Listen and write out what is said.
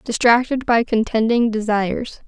distracted by contending desires.